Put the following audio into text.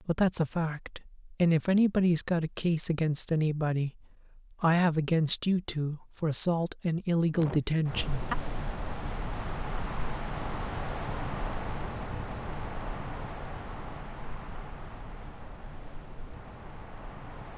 But that's a fact. And if anybody's got a case against anybody, I have against you two for assault and illegal detention.